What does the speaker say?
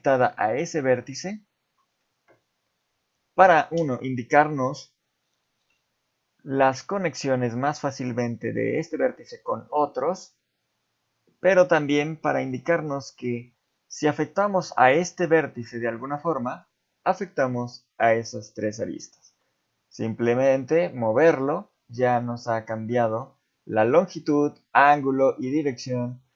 conectada a ese vértice para, uno, indicarnos las conexiones más fácilmente de este vértice con otros, pero también para indicarnos que si afectamos a este vértice de alguna forma, afectamos a esas tres aristas. Simplemente moverlo ya nos ha cambiado la longitud, ángulo y dirección